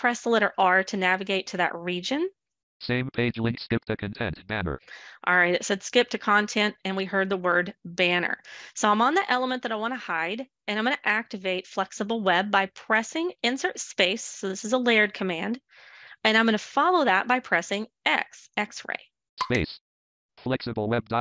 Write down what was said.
press the letter R to navigate to that region. Same page link, skip to content, banner. All right, it said skip to content, and we heard the word banner. So I'm on the element that I want to hide, and I'm going to activate flexible web by pressing insert space. So this is a layered command. And I'm going to follow that by pressing X, X-ray. Space, flexible web.